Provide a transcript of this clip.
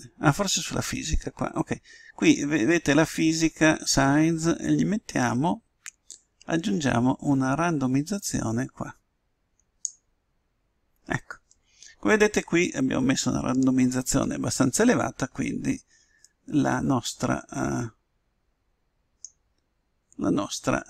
forse sulla fisica qua, ok, qui vedete la fisica size e gli mettiamo, aggiungiamo una randomizzazione qua, ecco, come vedete qui abbiamo messo una randomizzazione abbastanza elevata, quindi la nostra